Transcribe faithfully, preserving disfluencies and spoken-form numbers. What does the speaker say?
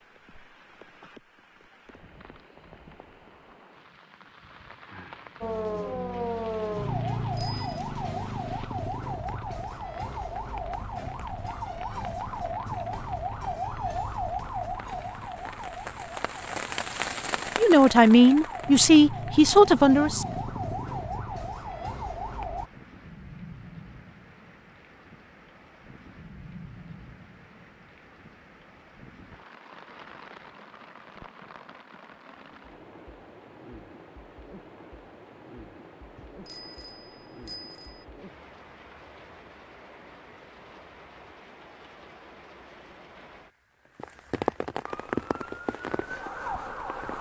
You know what I mean. You see, he's sort of under a...